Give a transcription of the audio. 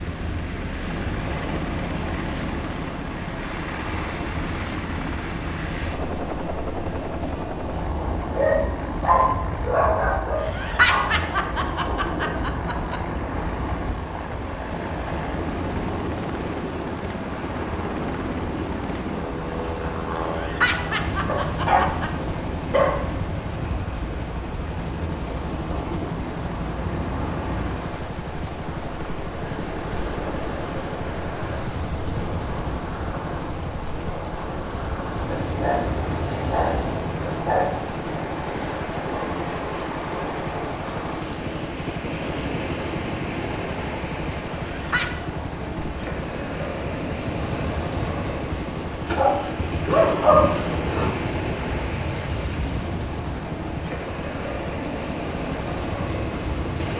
(no speech)